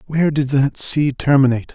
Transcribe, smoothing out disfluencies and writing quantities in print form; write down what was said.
Where did that sea terminate?